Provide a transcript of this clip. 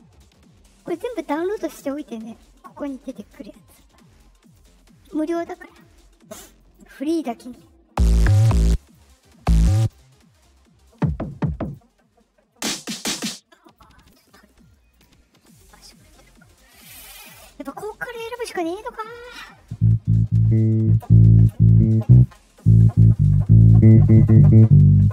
これ全部ダウンロードしておいてね、ここに出てくるやつ。無料だから。フリーだけに。やっぱここから選ぶしかねえのか。